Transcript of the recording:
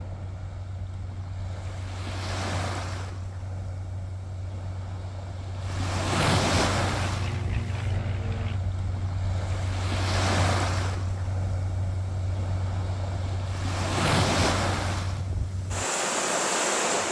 (no speech)